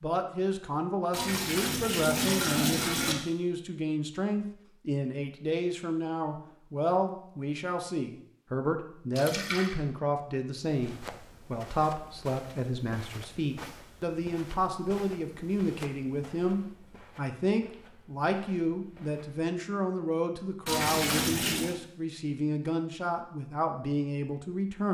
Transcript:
but his convalescence is progressing, and if he continues to gain strength in 8 days from now, well, we shall see. Herbert, Neb, and Pencroft did the same, while Top slept at his master's feet. Of the impossibility of communicating with him, I think, like you, that to venture on the road to the corral would be to risk receiving a gunshot without being able to return